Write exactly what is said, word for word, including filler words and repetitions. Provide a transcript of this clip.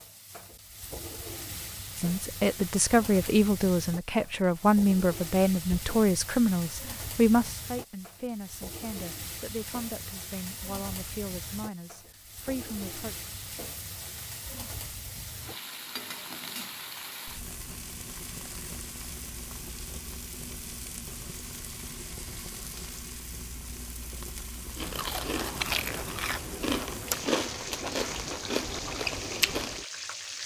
At the discovery of evildoers and the capture of one member of a band of notorious criminals, we must state in fairness and candour that their conduct has been, while on the field as miners, free from reproach.